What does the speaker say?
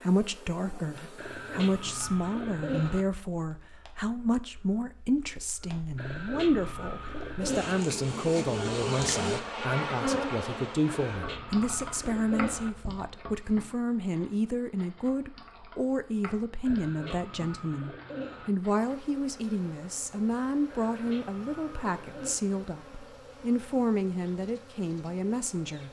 how much darker, how much smaller, and therefore how much more interesting and wonderful. Mr. Anderson called on me at my cell and asked what he could do for me. And this experiment, he thought, would confirm him either in a good or evil opinion of that gentleman. And while he was eating this, a man brought him a little packet sealed up, informing him that it came by a messenger.